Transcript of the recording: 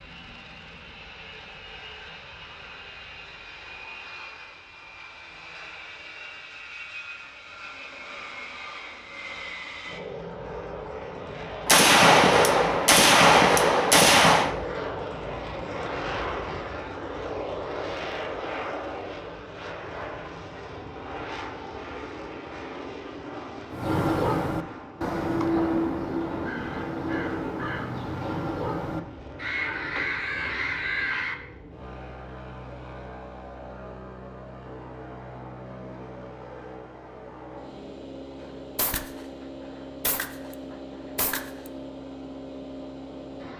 (no speech)